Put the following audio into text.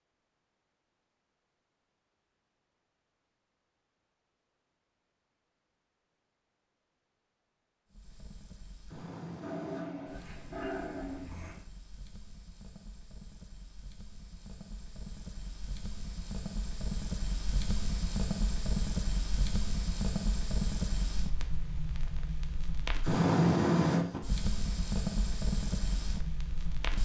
(no speech)